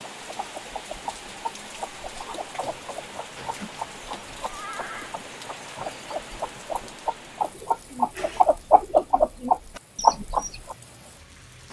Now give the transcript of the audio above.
(no speech)